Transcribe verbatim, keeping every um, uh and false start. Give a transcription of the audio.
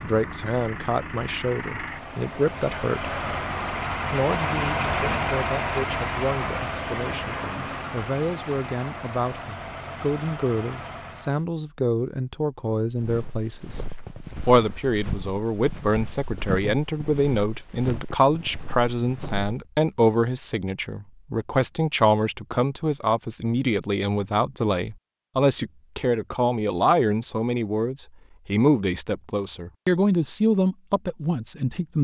Drake's hand caught my shoulder, in a grip that hurt. Nor did he need to point toward that which had wrung the exclamation from me. Their veils were again about her, golden girdles, sandals of gold, and turquoise in their places. Before the period was over, Whitburn's secretary entered with a note in the college president's hand and over his signature, requesting Chalmers to come to his office immediately and without delay. "Unless you care to call me a liar in so many words." He moved a step closer. "We are going to seal them up at once and take them